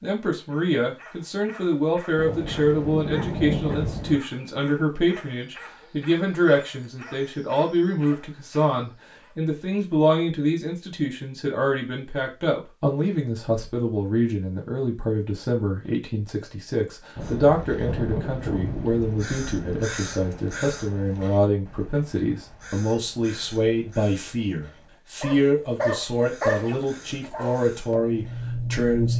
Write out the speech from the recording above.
Empress Maria, concerned for the welfare of the charitable and educational institutions under her patronage, had given directions that they should all be removed to Kazan, and the things belonging to these institutions had already been packed up. On leaving this hospitable region in the early part of December, 1866, the doctor entered a country where the Mobutu had exercised their customary marauding propensities. Mostly swayed by fear of the sort that little cheap oratory turns